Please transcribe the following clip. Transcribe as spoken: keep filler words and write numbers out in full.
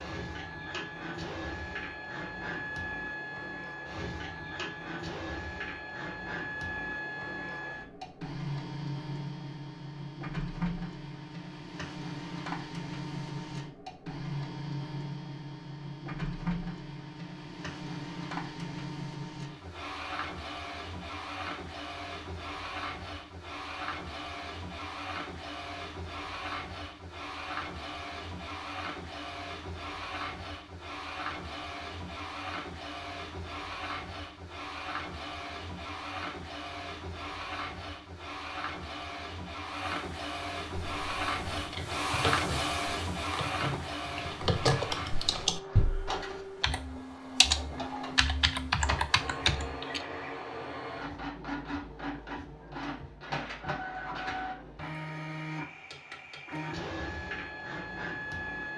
(no speech)